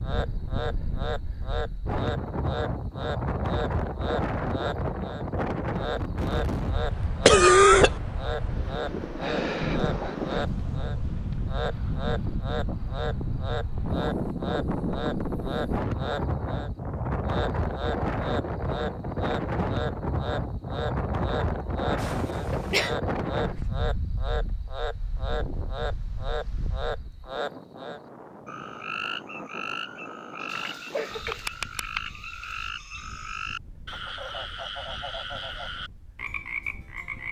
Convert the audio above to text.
(no speech)